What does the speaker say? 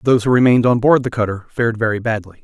Those who remained on board the cutter fared very badly.